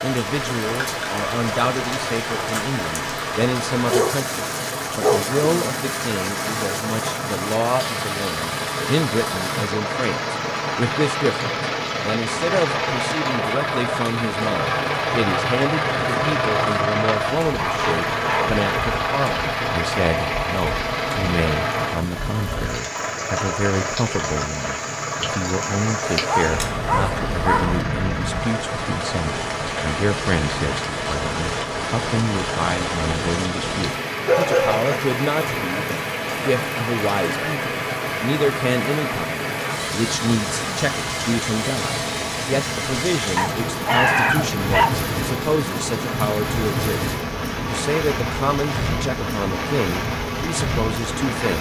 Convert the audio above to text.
individuals are undoubtedly safer in England than in some other countries, but the will of the king is as much the law of the land in Britain as in France, with this difference, that instead of proceeding directly from his mind, it is handed to the people under a more formidable shape of an act of Parliament. I said, no, you may, on the contrary, have a very comfortable one, if you will only take care not to ever enter any disputes with yourself. My dear friend, says the Parliament, how can you advise on avoiding dispute? Such a power could not be the gift of a wise people, neither can any power which needs checking be from God. Yet the provision which the Constitution makes supposes such a power to exist. To say that the Commons check upon the king presupposes two things.